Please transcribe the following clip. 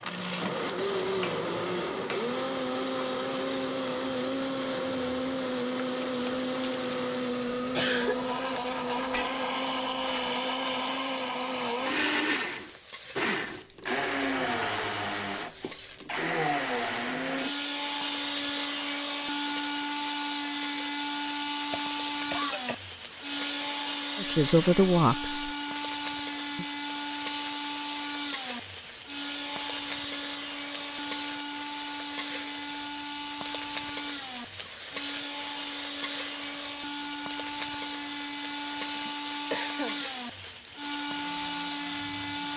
Watches over the walks.